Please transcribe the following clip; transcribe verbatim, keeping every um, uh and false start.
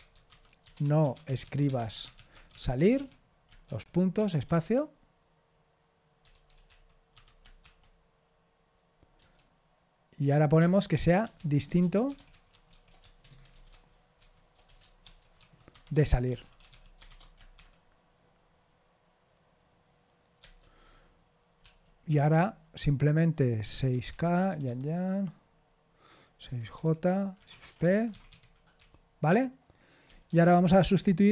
no escribas salir, dos puntos, espacio. Y ahora ponemos que sea distinto de salir. Y ahora simplemente seis K, yan, yan, seis J, Shift P, ¿vale? Y ahora vamos a sustituir